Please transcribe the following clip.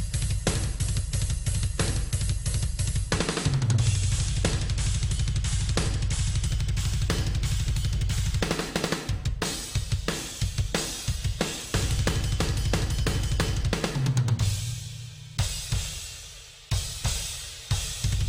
(no speech)